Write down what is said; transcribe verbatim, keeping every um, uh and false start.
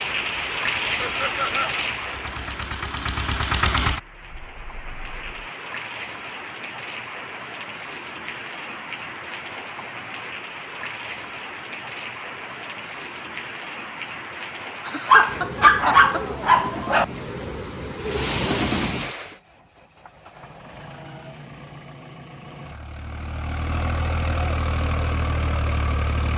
(no speech)